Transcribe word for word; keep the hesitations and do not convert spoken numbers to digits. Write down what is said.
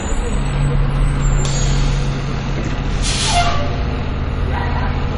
(no speech)